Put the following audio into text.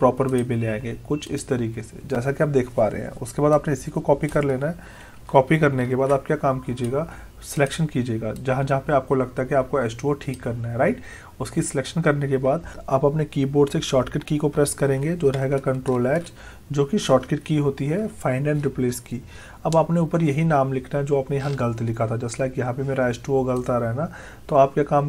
Proper way में ले आएंगे कुछ इस तरीके से, जैसा कि आप देख पा रहे हैं। उसके बाद आपने इसी को कॉपी कर लेना है। कॉपी करने के बाद आप क्या काम कीजिएगा, सिलेक्शन कीजिएगा जहाँ जहाँ पे आपको लगता है कि आपको H2O ठीक करना है, राइट। उसकी सिलेक्शन करने के बाद आप अपने कीबोर्ड से एक शॉर्टकट की को प्रेस करेंगे जो रहेगा Ctrl+H, जो कि शॉर्टकट की होती है फाइंड एंड रिप्लेस की। अब आपने ऊपर यही नाम लिखना है जो आपने यहाँ गलत लिखा था, जस्ट लाइक यहाँ पे मेरा H2O गलत आ रहा है ना, तो आप क्या काम